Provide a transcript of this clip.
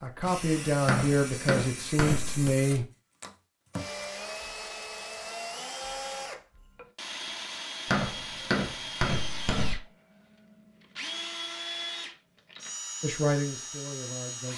I copy it down here because it seems to me just writing the story of our adventure.